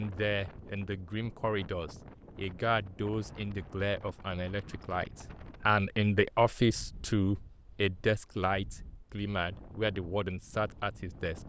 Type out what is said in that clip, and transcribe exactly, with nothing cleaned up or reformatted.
There, in the grim corridors, a guard dozed in the glare of an electric light. And in the office, too, a desk light glimmered where the warden sat at his desk.